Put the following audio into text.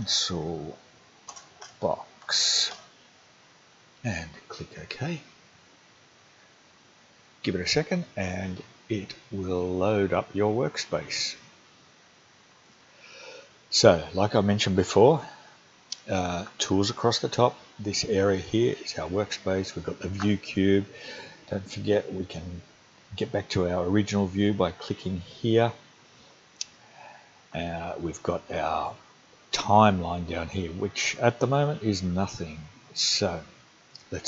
So box and click OK. Give it a second and it will load up your workspace. So like I mentioned before, tools across the top. This area here is our workspace. We've got the view cube. Don't forget we can get back to our original view by clicking here. We've got our timeline down here, which at the moment is nothing. So